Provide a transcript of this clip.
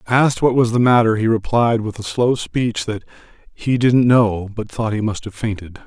Asked what was the matter, he replied with a slow speech that he didn't know, but thought he must have fainted.